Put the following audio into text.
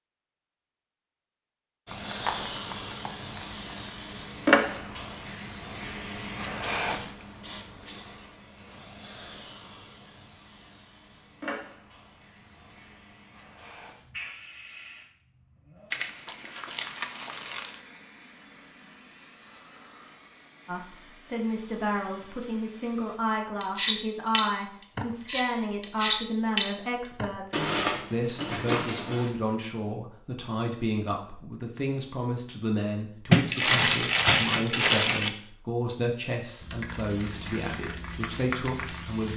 said Mr. Barold, putting his single eye-glass into his eye and scanning it after the manner of experts. This the boat was ordered on shore, the tide being up, with the things promised to the men, to which the captain, minded to settle, caused their chests and clothes to be added, which they took, and with